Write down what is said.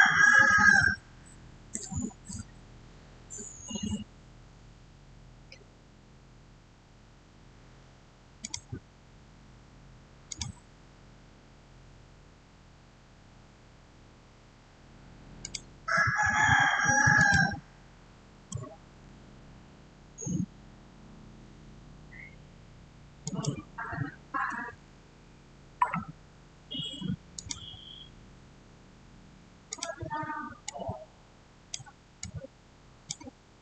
(no speech)